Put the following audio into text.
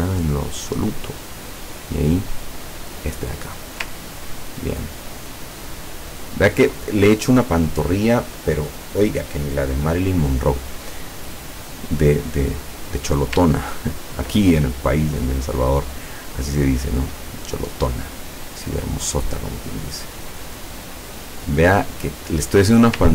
nada en lo absoluto. Y ahí este de acá. Bien. Vea que le he hecho una pantorrilla, pero oiga, que ni la de Marilyn Monroe. De cholotona. Aquí en el país, en El Salvador, así se dice, ¿no? Cholotona. Así de hermosota, como quien dice. Vea que le estoy haciendo una pantorrilla